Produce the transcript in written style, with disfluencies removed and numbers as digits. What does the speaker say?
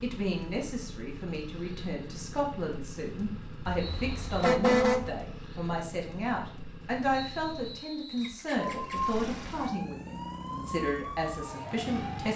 It being necessary for me to return to Scotland soon, I had fixed on the Wednesday for my setting out, and I felt a tender concern at the thought of parting with him, considered as a sufficient